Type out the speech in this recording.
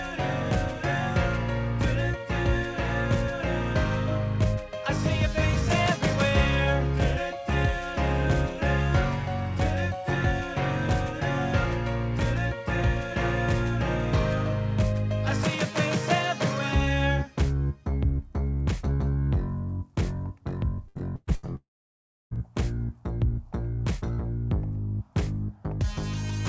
(no speech)